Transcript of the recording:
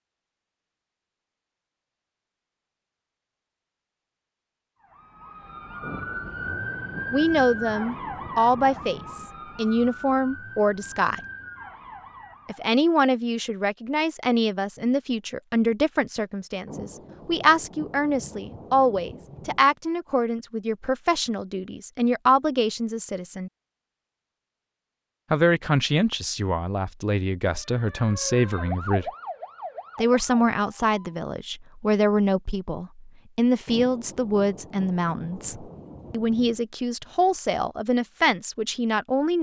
We know them all by face, in uniform or disguise. If any one of you should recognize any of us in the future under different circumstances, we ask you earnestly, always, to act in accordance with your professional duties and your obligations as citizen. How very conscientious you are, laughed Lady Augusta, her tone savoring of ridicule. They were somewhere outside the village, where there were no people, in the fields, the woods, and the mountains. When he is accused wholesale of an offense which he not only